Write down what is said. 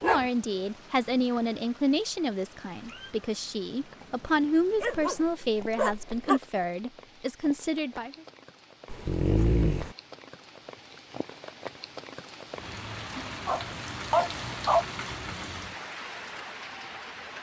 Nor, indeed, has anyone an inclination of this kind, because she, upon whom this personal favour has been conferred, is considered by her